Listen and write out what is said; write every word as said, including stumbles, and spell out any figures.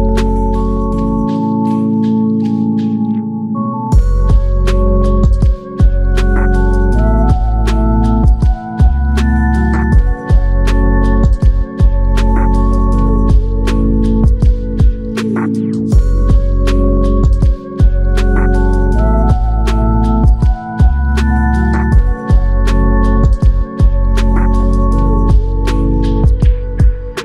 (no speech)